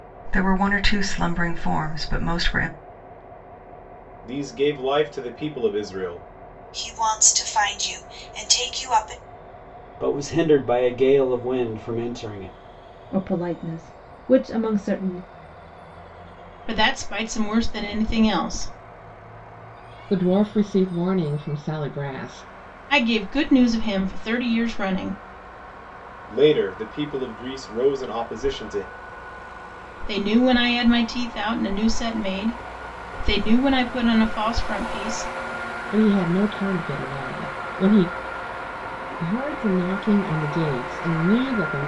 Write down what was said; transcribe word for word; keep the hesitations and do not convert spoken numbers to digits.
There were one or two slumbering forms, but most were empty. These gave life to the people of Israel. He wants to find you and take you up it, but was hindered by a gale of wind from entering it. Or politeness, which among certain... For that spites him worse than anything else. The dwarf received warning from Sally Brass. I gave good news of him for thirty years running. Later, the people of Greece rose in opposition to him. They knew when I had my teeth out and a new set made. They knew when I put on a false front piece. But he had no time to get away. When he heard the knocking on the gates and knew that the